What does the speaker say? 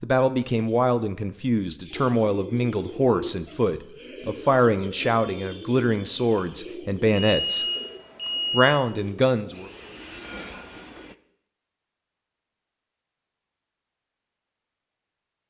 The battle became wild and confused, a turmoil of mingled horse and foot, of firing and shouting, and of glittering swords and bayonets. Round and guns were...